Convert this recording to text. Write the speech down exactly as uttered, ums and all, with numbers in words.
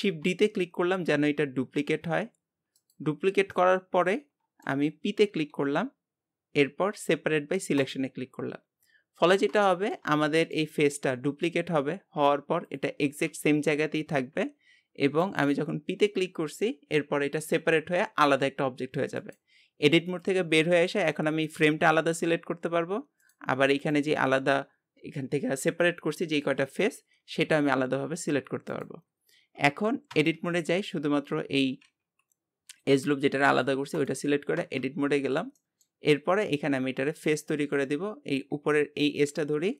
Shift ডিতে click করলাম যেন এটা ডুপ্লিকেট হয়। ডুপ্লিকেট করার পরে আমি পিতে ক্লিক করলাম, এরপর সেপারেট বাই সিলেকশনে ক্লিক করলাম। ফলে যেটা হবে আমাদের এই ফেসটা ডুপ্লিকেট হবে, হওয়ার পর এটা এক্সাক্ট সেম জায়গাতেই থাকবে এবং আমি যখন পিতে ক্লিক করছি এরপর এটা সেপারেট হয়ে আলাদা একটা অবজেক্ট হয়ে যাবে। এডিট মোড থেকে বের হয়ে এসে এখন আমি ফ্রেমটা আলাদা সিলেক্ট করতে পারবো, আবার এখানে যে আলাদা এখান থেকে সেপারেট করছি যেই কয়টা ফেস সেটা আমি আলাদাভাবে সিলেক্ট করতে পারবো। এখন এডিট মোডে যাই, শুধুমাত্র এই এজ লুপ যেটা আলাদা করছি ওইটা সিলেক্ট করে এডিট মোডে গেলাম। এরপরে এখানে আমি এটারে ফেস তৈরি করে দিব, এই উপরের এই এজটা ধরি